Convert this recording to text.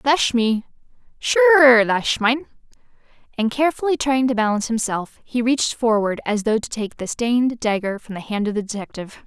That's me. Sure, that's mine. And carefully trying to balance himself, he reached forward as though to take the stained dagger from the hand of the detective.